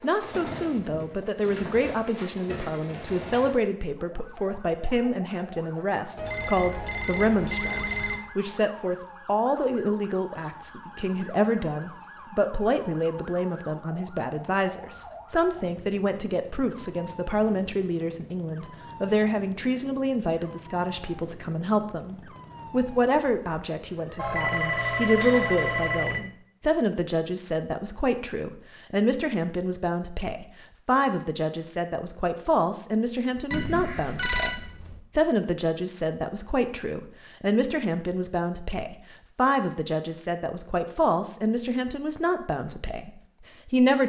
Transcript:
Not so soon, though, but that there was a great opposition in the Parliament to a celebrated paper put forth by Pym and Hampden and the rest, called the Remonstrance, which set forth all the illegal acts that the king had ever done, but politely laid the blame of them on his bad advisers. Some think that he went to get proofs against the parliamentary leaders in England of their having treasonably invited the Scottish people to come and help them. With whatever object he went to Scotland, he did little good by going. 7 of the judges said that was quite true, and Mr. Hampden was bound to pay. 5 of the judges said that was quite false, and Mr. Hampden was not bound to pay. 7 of the judges said that was quite true, and Mr. Hampden was bound to pay. 5 of the judges said that was quite false, and Mr. Hampden was not bound to pay. He never